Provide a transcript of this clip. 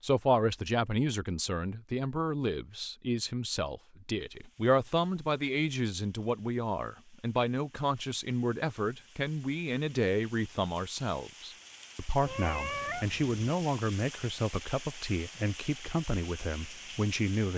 So far as the Japanese are concerned, the Emperor lives, is himself deity. We are thumbed by the ages into what we are, and by no conscious inward effort can we in a day rethumb ourselves. The park now, and she would no longer make herself a cup of tea and keep company with him when she knew that